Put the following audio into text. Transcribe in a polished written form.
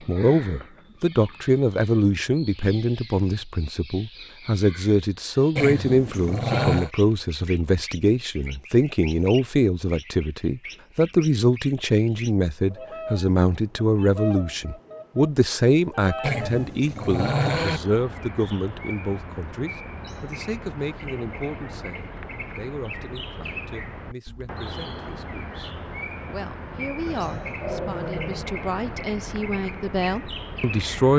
Moreover, the doctrine of evolution dependent upon this principle has exerted so great an influence upon the process of investigation and thinking in all fields of activity that the resulting change in method has amounted to a revolution. Would the same act tend equally to preserve the government in both countries? For the sake of making an important sale, they were often inclined to misrepresent his goods. "Well, here we are," responded Mr. Bright as he rang the bell. "Destroy